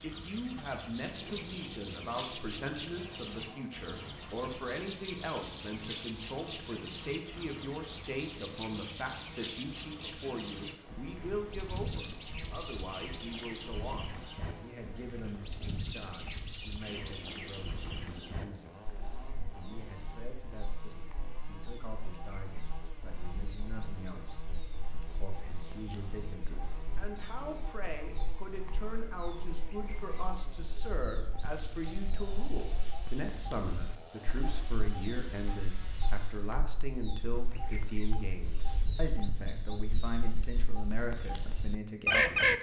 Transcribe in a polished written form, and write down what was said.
If you have net to reason about presentiments of the future, or for anything else than to consult for the safety of your state upon the facts that you see before you, we will give over. Otherwise, we will go on. We had given him his charge. He made this to roast in season. We had said to that city, he took off his diadem, but remitting nothing else of his usual dignity. And how, pray, could it turn out as good for us to serve as for you to rule? The next summer, the truce for a year ended, after lasting until the Pythian Games. As in fact, that we find in Central America a phonetic alphabet.